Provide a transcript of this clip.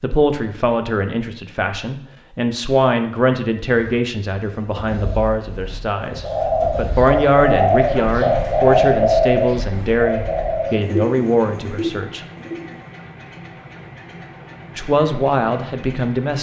The poultry followed her in interested fashion, and swine grunted interrogations at her from behind the bars of their sties. But barnyard and rickyard, orchard and stables and dairy gave no reward to her search. 'Twas wild had become domestic.